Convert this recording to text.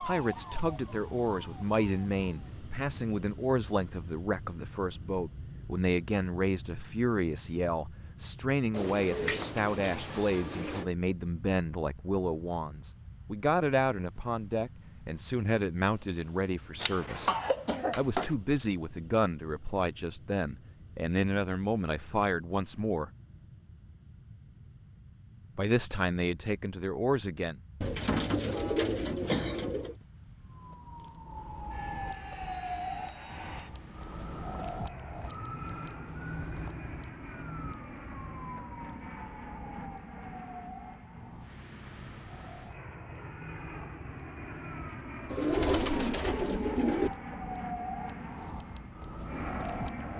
Pirates tugged at their oars with might and main, passing within oar's length of the wreck of the first boat, when they again raised a furious yell, straining away at their stout ash blades until they made them bend like willow wands. We got it out and upon deck, and soon had it mounted and ready for service. I was too busy with the gun to reply just then, and in another moment I fired once more. By this time they had taken to their oars again.